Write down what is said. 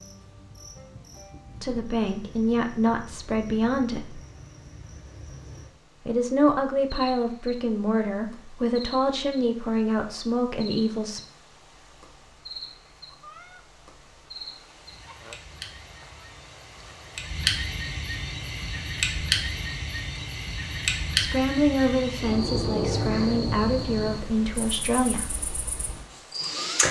to the bank and yet not spread beyond it. It is no ugly pile of brick and mortar, with a tall chimney pouring out smoke and evil Scrambling over the fence is like scrambling out of Europe into Australia.